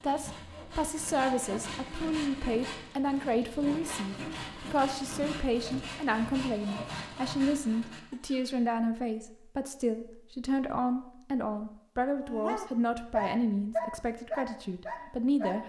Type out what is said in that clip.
Thus, Fussie's services are poorly repaid and ungratefully received, because she is so patient and uncomplaining. As she listened, the tears ran down her face, but still she turned on and on. Brother Dwarfs had not by any means expected gratitude, but neither